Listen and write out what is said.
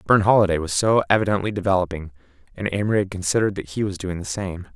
Bern Holiday was so evidently developing, and Amory had considered that he was doing the same.